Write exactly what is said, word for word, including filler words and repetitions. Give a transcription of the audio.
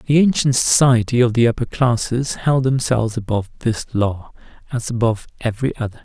The ancient society of the upper classes held themselves above this law, as above every other.